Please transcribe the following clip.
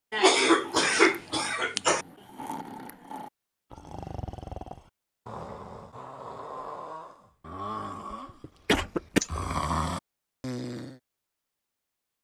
(no speech)